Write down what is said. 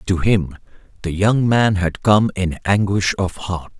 To him, the young man had come in anguish of heart.